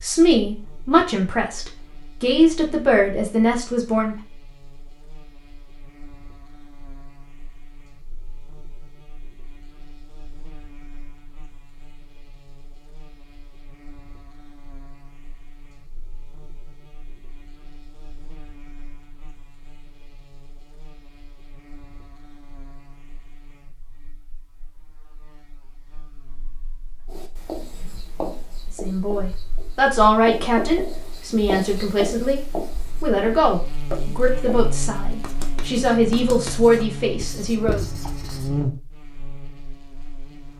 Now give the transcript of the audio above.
Smee, much impressed, gazed at the bird as the nest was born. Same boy. That's all right, Captain, Smee answered complacently. We let her go. He gripped the boat's side. She saw his evil, swarthy face as he rose.